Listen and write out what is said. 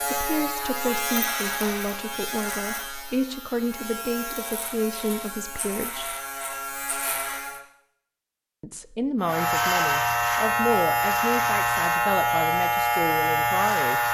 appears to proceed from chronological order, each according to the date of the creation of his peerage. In the minds of many, of more as new facts are developed by the magisterial inquiry.